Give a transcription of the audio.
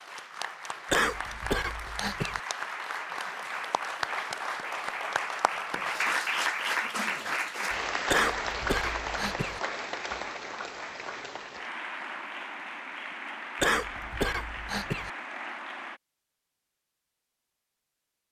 (no speech)